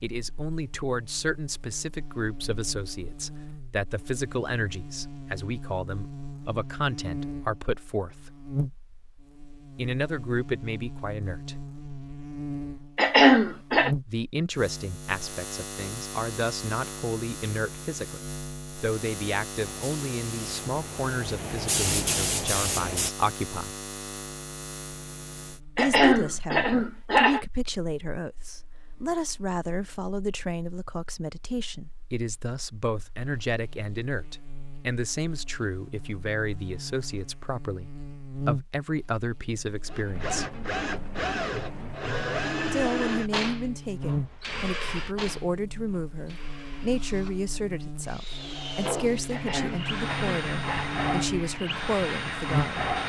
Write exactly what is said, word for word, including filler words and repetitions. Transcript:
It is only towards certain specific groups of associates that the physical energies, as we call them, of a content are put forth. In another group, it may be quite inert. The interesting aspects of things are thus not wholly inert physically, though they be active only in these small corners of physical nature which our bodies occupy. It is needless, however, to recapitulate her oaths. Let us rather follow the train of Lecoq's meditation. It is thus both energetic and inert, and the same is true, if you vary the associates properly, of every other piece of experience. Still, when her name had been taken, and a keeper was ordered to remove her, nature reasserted itself, and scarcely had she entered the corridor, when she was heard quarreling with the guard.